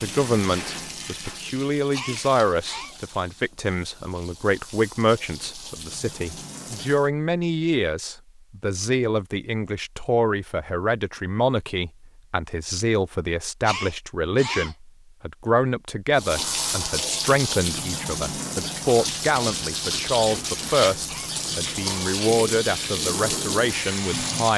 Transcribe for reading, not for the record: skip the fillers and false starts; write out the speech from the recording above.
The government was peculiarly desirous to find victims among the great Whig merchants of the city. During many years, the zeal of the English Tory for hereditary monarchy and his zeal for the established religion had grown up together and had strengthened each other, had fought gallantly for Charles I, had been rewarded after the Restoration with high